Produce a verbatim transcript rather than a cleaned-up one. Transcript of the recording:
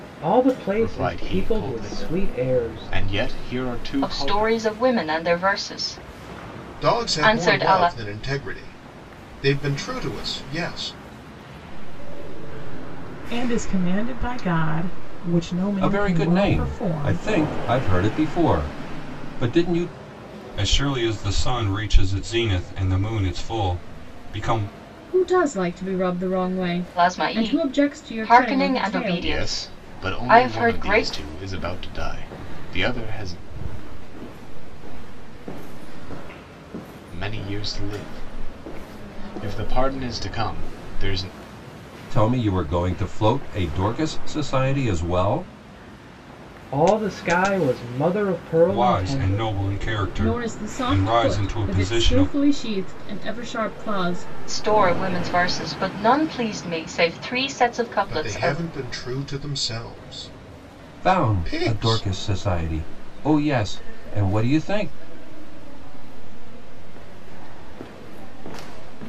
All the place is peopled with sweet airs. And yet here are two of stories of women and their verses. Dogs have Answered more love Allah. than integrity. They've been true to us, yes. And is commanded by God, which no man A very can good well name. Perform. I think I've heard it before. But didn't you... As surely as the sun reaches its zenith and the moon its full, become... Who does like to be rubbed the wrong way? Plasma E. And who objects to your hearkening and tail? Obedience. Yes, but only I have one heard of great... these two is about to die. The other has many years to live. If the pardon is to come, there's... Tell me you were going to float a Dorcas society as well? All the sky was mother of pearl wise and, and noble in character, nor is the soft and rise foot, into a with position its skillfully sheathed and ever-sharp claws. Store of women's verses, but none pleased me, save three sets of couplets. But they haven't been true to themselves. Found Pigs. a Dorcas society. Oh yes, and what do you think?